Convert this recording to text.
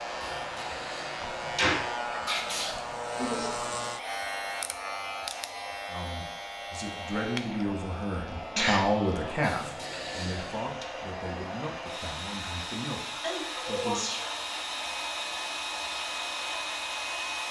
As if dreading to be overheard, cow with a calf, and they thought that they would milk the cow and drink the milk. But this